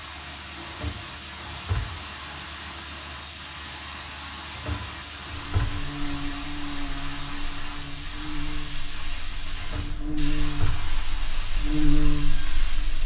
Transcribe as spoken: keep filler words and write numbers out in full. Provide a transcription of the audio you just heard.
(no speech)